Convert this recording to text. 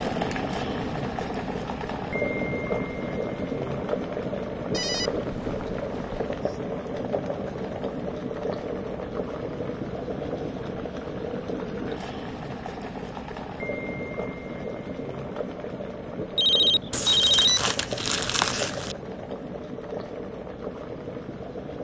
(no speech)